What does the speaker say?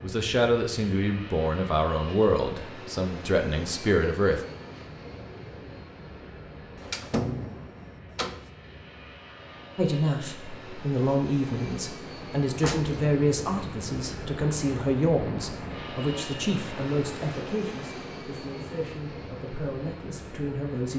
was a shadow that seemed to be born of our own world, some threatening spirit of Earth. Quite enough, in the long evenings, and is driven to various artifices to conceal her yawns, of which the chief and most efficacious is the insertion of the pearl necklace between her rosy